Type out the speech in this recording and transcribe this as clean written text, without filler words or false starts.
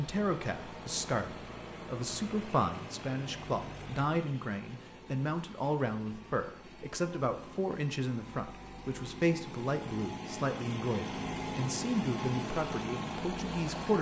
Tarot cat is scarlet, of a superfine Spanish cloth, dyed in grain, and mounted all round with fur, except about 4 inches in the front, which was faced with a light blue, slightly embroidered, and seemed to have been the property of the Portuguese quarter